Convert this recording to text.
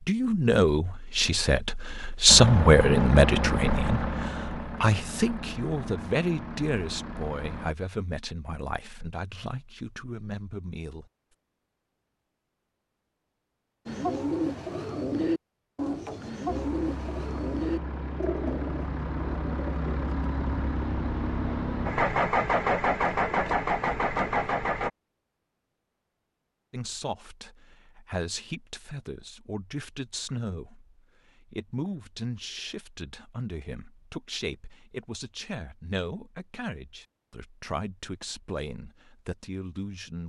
"Do you know," she said, "somewhere in the Mediterranean, I think you're the very dearest boy I've ever met in my life, and I'd like you to remember Meal." Something soft has heaped feathers or drifted snow. It moved and shifted under him, took shape. It was a chair, no, a carriage. They tried to explain that the illusion